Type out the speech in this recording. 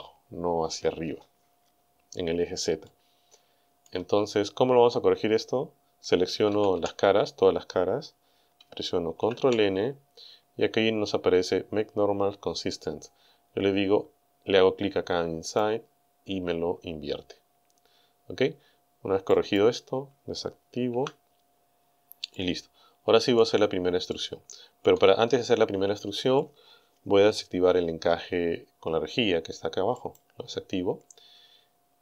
no hacia arriba, en el eje Z. Entonces, ¿cómo lo vamos a corregir esto? Selecciono las caras, todas las caras, presiono Control N y aquí nos aparece Make Normal Consistent. Yo le hago clic acá en Inside y me lo invierte. ¿Ok? Una vez corregido esto, desactivo y listo. Ahora sí voy a hacer la primera instrucción. Pero antes de hacer la primera instrucción, voy a desactivar el encaje con la rejilla que está acá abajo. Lo desactivo.